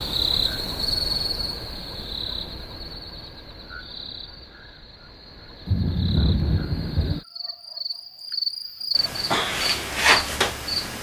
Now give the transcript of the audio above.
(no speech)